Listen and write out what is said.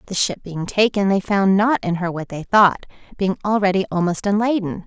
The ship being taken, they found not in her what they thought, being already almost unladen.